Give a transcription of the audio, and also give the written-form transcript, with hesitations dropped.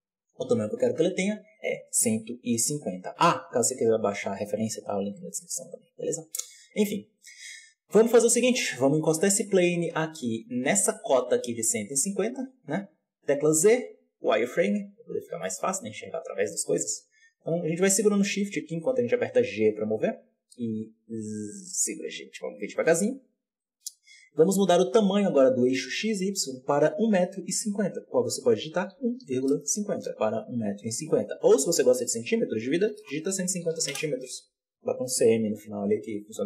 O tamanho que eu quero que ele tenha é 150. Caso você queira baixar a referência, tá o link na descrição também, beleza? Enfim, vamos fazer o seguinte, vamos encostar esse plane aqui nessa cota aqui de 150, né? Tecla Z, wireframe, para poder ficar mais fácil, né? Enxergar através das coisas. Então a gente vai segurando o Shift aqui enquanto a gente aperta G para mover. E segura G, vamos ver devagarzinho. Vamos mudar o tamanho agora do eixo XY para 1,50 m, qual você pode digitar 1,50 para 1,50 m. Ou se você gosta de centímetros, digita 150 centímetros. Dá com CM no final ali que funciona.